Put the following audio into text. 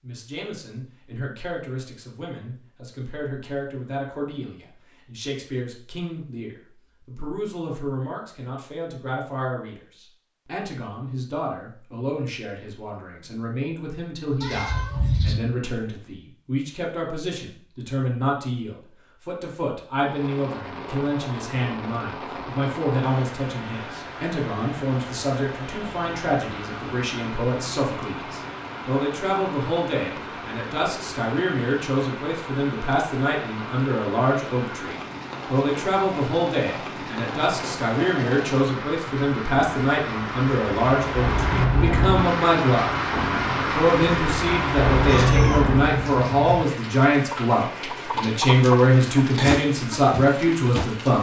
Miss Jamison, in her Characteristics of Women, has compared her character with that of Cordelia, in Shakespeare's King Lear. The perusal of her remarks cannot fail to gratify our readers. Antigone, his daughter, alone shared his wanderings, and remained with him till he died, and then returned to Thebes. We each kept our position, determined not to yield. Foot to foot, I bending over him, clenching his hand in mine, with my forehead almost touching his. Antigone forms the subject for two fine tragedies of the Grecian poet Sophocles. Well, they traveled the whole day, and at dusk Skrymir chose a place for them to pass the night under a large oak tree. Well, they traveled the whole day, and at dusk Skrymir chose a place for them to pass the night under a large oak tree. "And become of my glove." Thor then perceived that what they had taken overnight for a hall was the giant's glove, and the chamber where his two companions had sought refuge was the thumb.